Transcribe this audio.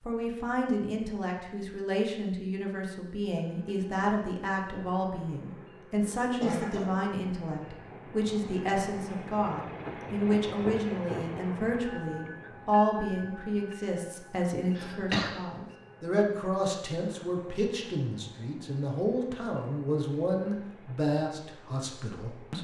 For we find an intellect whose relation to universal being is that of the act of all being, and such is the divine intellect, which is the essence of God, in which originally and virtually all being pre-exists as in its first cause. The Red Cross tents were pitched in the streets, and the whole town was one vast hospital.